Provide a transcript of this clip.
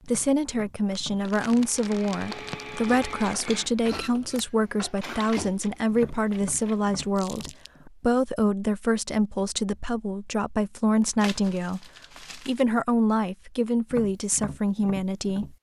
The Sanitary Commission of our own Civil War, the Red Cross, which today counts its workers by thousands in every part of the civilized world, both owed their first impulse to the pebble dropped by Florence Nightingale, even her own life given freely to suffering humanity.